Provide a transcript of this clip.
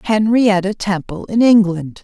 Henrietta Temple in England.